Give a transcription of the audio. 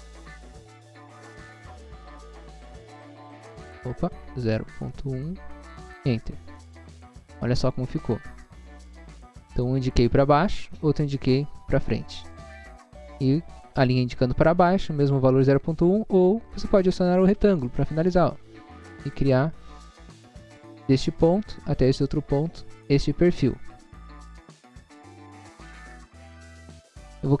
Opa, 0.1, Enter. Olha só como ficou. Então um indiquei para baixo, outro indiquei para frente. E a linha indicando para baixo, mesmo valor 0.1, ou você pode acionar o retângulo para finalizar, ó, e criar deste ponto até esse outro ponto, este perfil. Eu vou